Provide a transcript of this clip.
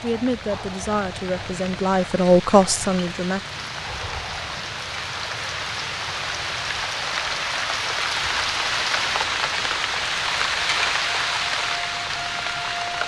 We admit that the desire to represent life at all costs under dramatic